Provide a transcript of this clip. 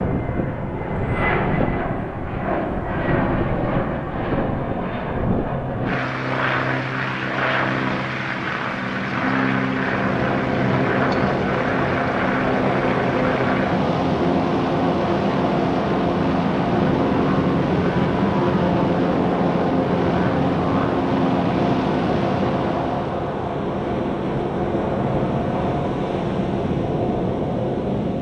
(no speech)